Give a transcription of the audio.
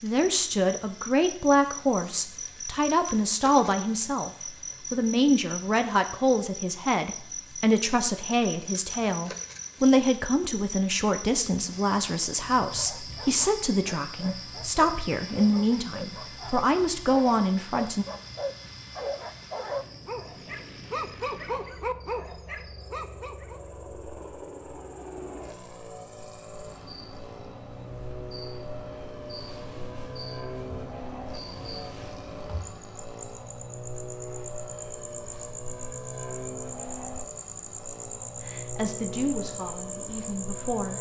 There stood a great black horse tied up in a stall by himself, with a manger of red hot coals at his head, and a truss of hay at his tail. When they had come to within a short distance of Lazarus's house, he said to the Draken, "Stop here in the meantime, for I must go on in front and..." As the dew was falling the evening before,